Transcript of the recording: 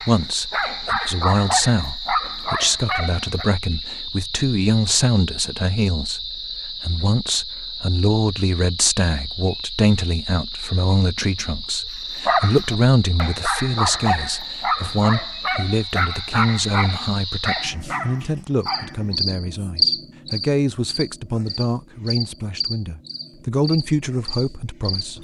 Once, it was a wild sow, which scuttled out of the bracken with 2 young sounders at her heels. And once, a lordly red stag walked daintily out from among the tree trunks, and looked around him with the fearless gaze of one who lived under the king's own high protection. An intent look had come into Mary's eyes. Her gaze was fixed upon the dark, rain-splashed window. The golden future of hope and promise